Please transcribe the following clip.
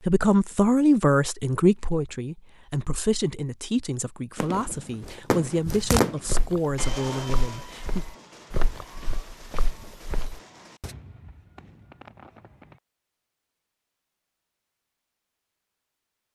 To become thoroughly versed in Greek poetry and proficient in the teachings of Greek philosophy was the ambition of scores of Roman women.